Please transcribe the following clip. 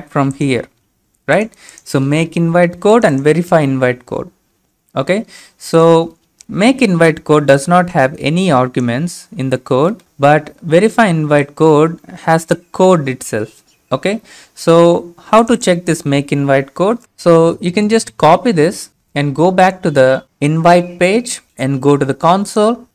from here, right? So make invite code and verify invite code. Okay, so make invite code does not have any arguments in the code, but verify invite code has the code itself. Okay, so how to check this make invite code? So you can just copy this and go back to the invite page and go to the console